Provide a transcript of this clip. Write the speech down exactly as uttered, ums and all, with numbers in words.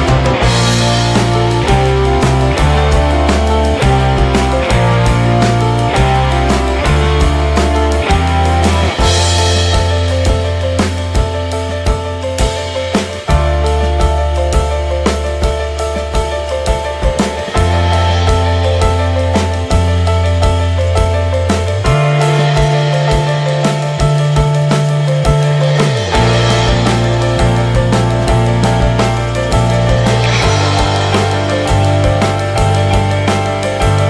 (no speech)